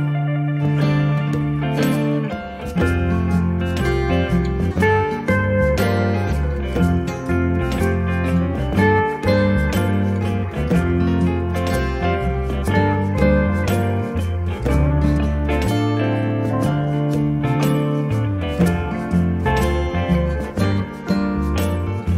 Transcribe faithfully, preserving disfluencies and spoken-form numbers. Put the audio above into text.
(no speech)